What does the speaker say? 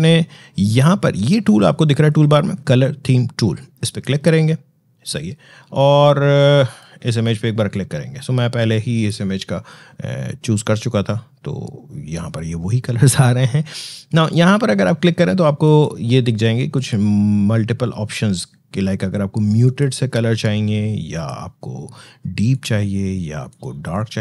यहाँ पर ये टूल आपको दिख रहा है टूल बार में, कलर थीम टूल, इस पर क्लिक करेंगे, सही है, और इस इमेज पे एक बार क्लिक करेंगे। सो मैं पहले ही इस इमेज का चूज़ कर चुका था, तो यहाँ पर ये वही कलर्स आ रहे हैं ना। यहाँ पर अगर आप क्लिक करें तो आपको ये दिख जाएंगे कुछ मल्टीपल ऑप्शंस कि लाइक अगर आपको म्यूटेड से कलर चाहिए, या आपको डीप चाहिए, या आपको डार्क चाहिए।